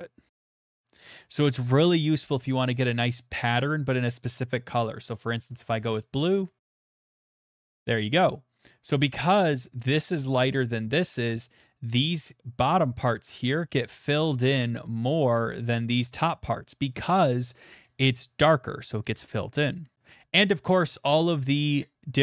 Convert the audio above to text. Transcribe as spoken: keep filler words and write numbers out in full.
it. So it's really useful if you want to get a nice pattern, but in a specific color. So for instance, if I go with blue, there you go. So because this is lighter than this is, these bottom parts here get filled in more than these top parts because it's darker, so it gets filled in. And of course, all of the